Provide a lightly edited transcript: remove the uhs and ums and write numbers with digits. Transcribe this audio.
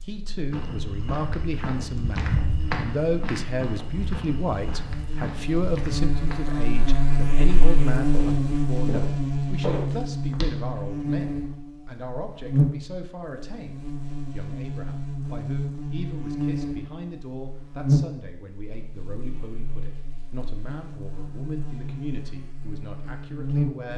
He too was a remarkably handsome man, and though his hair was beautifully white, had fewer of the symptoms of age than any old man that I've before known. We should thus be rid of our old men, and our object would be so far attained. Young Abraham, by whom Eva was kissed behind the door that Sunday when we ate the roly-poly pudding. Not a man or a woman in the community who was not accurately aware